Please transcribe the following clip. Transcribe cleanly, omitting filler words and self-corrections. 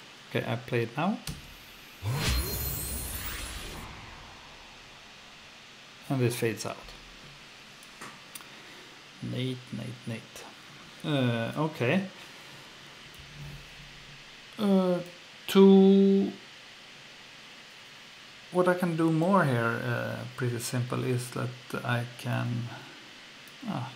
Okay, I play it now. And this fades out. Nate. Okay. What I can do more here, pretty simple, is that I can